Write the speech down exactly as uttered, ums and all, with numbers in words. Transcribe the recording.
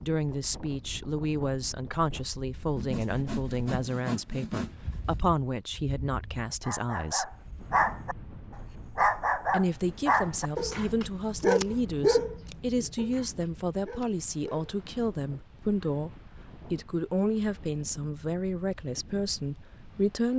During this speech, Louis was unconsciously folding and unfolding Mazarin's paper, upon which he had not cast his eyes. And if they give themselves even to hostile leaders, it is to use them for their policy or to kill them. Pundore, it could only have been some very reckless person, returned